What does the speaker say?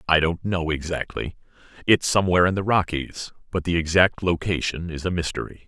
I don't know exactly. It's somewhere in the Rockies, but the exact location is a mystery.